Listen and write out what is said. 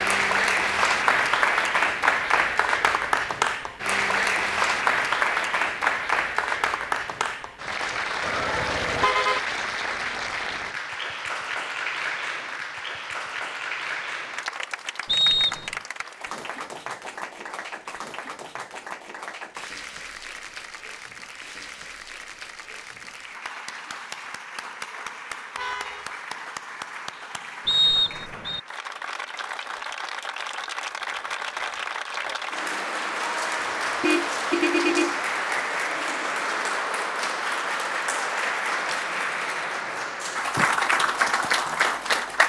(no speech)